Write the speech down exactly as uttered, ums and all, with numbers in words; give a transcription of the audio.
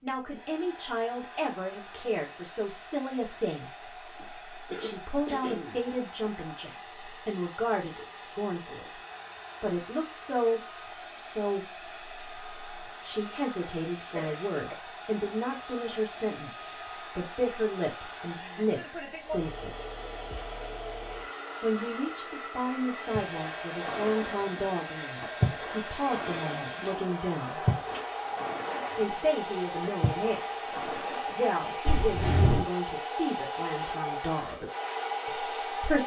Now could any child ever have cared for so silly a thing? But she pulled out a faded jumping jack and regarded it scornfully. But it looked so, so... She hesitated for a word and did not finish her sentence, but bit her lip and sniffed cynically. When he reached the spot on the sidewalk where the Thornton dog lay, he paused a moment, looking down. They say he is a millionaire. Well, he isn't even going to see the Thornton dog.